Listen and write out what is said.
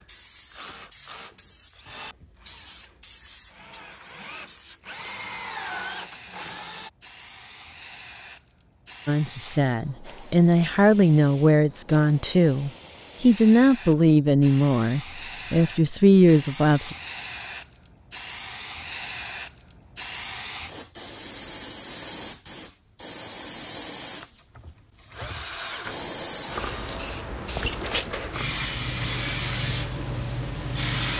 He said, and I hardly know where it's gone to. He did not believe anymore. After 3 years of lapse,